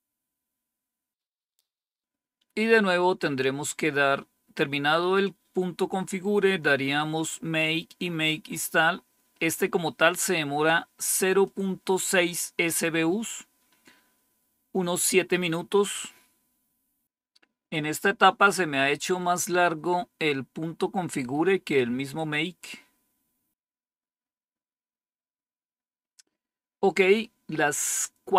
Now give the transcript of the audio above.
Y de nuevo tendremos que dar, terminado el punto configure, daríamos make y make install. Este como tal se demora 0.6 SBUs, unos 7 minutos. En esta etapa se me ha hecho más largo el punto configure que el mismo make. Ok, las